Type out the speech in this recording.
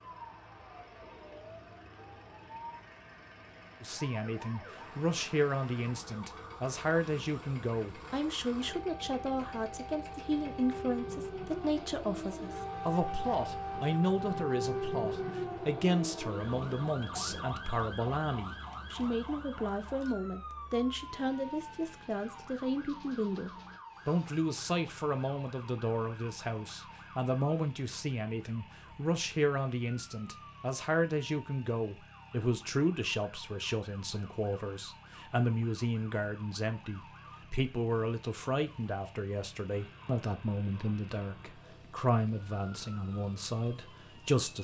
See anything. Rush here on the instant, as hard as you can go. I'm sure we should not shut our hearts against the healing influences that nature offers us. Of a plot, I know that there is a plot against her among the monks and Parabolani. She made no reply for a moment. Then she turned a listless glance to the rain-beaten window. Don't lose sight for a moment of the door of this house, and the moment you see anything, rush here on the instant, as hard as you can go. It was true the shops were shut in some quarters, and the museum gardens empty. People were a little frightened after yesterday. At that moment in the dark, crime advancing on one side, justice